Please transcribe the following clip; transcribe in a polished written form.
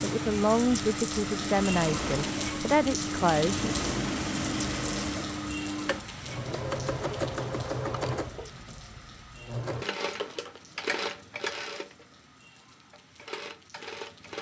It was a long, difficult examination, but at its close,